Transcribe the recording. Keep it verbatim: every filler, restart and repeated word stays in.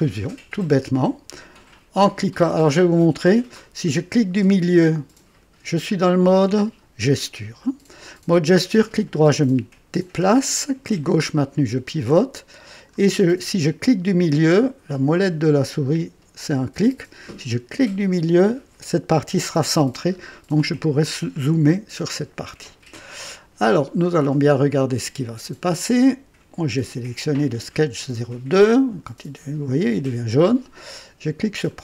faisions tout bêtement en cliquant. Alors je vais vous montrer, si je clique du milieu, je suis dans le mode gesture. Mode gesture, clic droit, je me déplace, clic gauche maintenu, je pivote. Et je, si je clique du milieu, la molette de la souris, c'est un clic. Si je clique du milieu, cette partie sera centrée, donc je pourrai zoomer sur cette partie. Alors, nous allons bien regarder ce qui va se passer. J'ai sélectionné le sketch zéro deux, quand il, vous voyez, il devient jaune. Je clique sur